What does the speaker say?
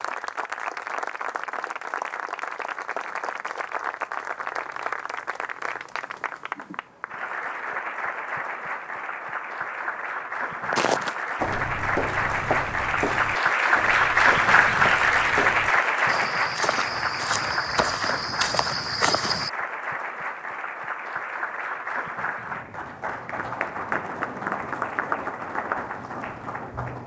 (no speech)